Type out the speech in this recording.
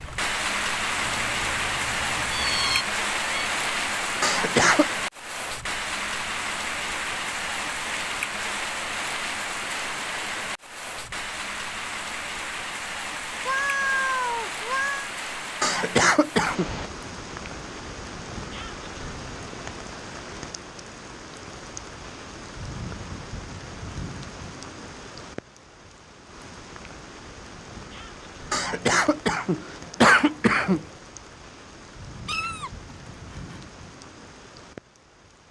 (no speech)